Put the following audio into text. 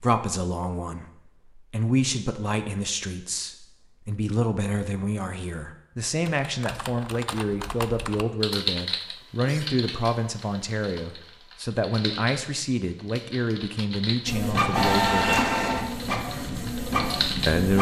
Vrop is a long one, and we should but light in the streets, and be little better than we are here. The same action that formed Lake Erie filled up the old riverbed, running through the province of Ontario, so that when the ice receded, Lake Erie became the new channel for the old river. And